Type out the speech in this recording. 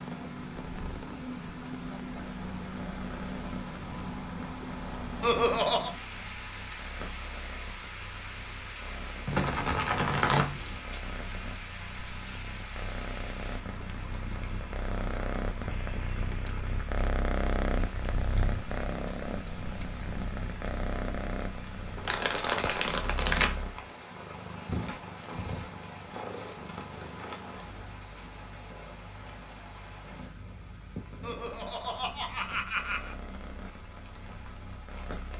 (no speech)